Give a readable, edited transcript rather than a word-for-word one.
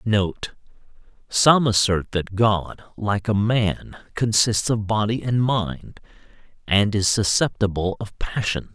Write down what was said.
Note: some assert that God, like a man, consists of body and mind, and is susceptible of passion.